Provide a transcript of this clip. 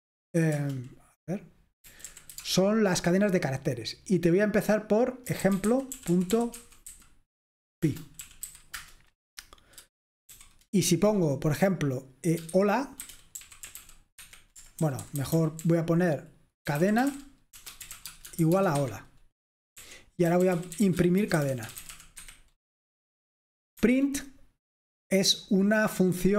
son las cadenas de caracteres. Y te voy a empezar por ejemplo.py. Y si pongo, por ejemplo, hola, bueno, mejor voy a poner cadena igual a hola. Y ahora voy a imprimir cadena. Print es una función